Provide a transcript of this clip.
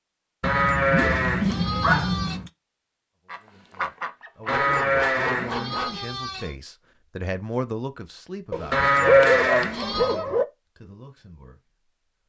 Awakening a pale, young, gentle face that had more the look of sleep about it than to the Luxembourg.